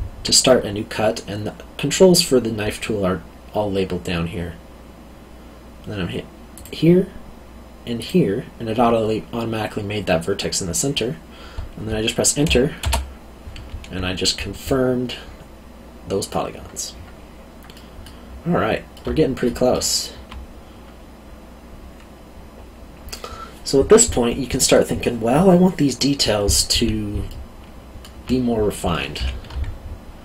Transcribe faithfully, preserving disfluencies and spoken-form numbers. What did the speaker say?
to start a new cut, and the controls for the knife tool are all labeled down here. And then I'm hit here and here, and it auto automatically made that vertex in the center. And then I just press enter, and I just confirmed those polygons. Alright, we're getting pretty close. So at this point you can start thinking, well, I want these details to be more refined.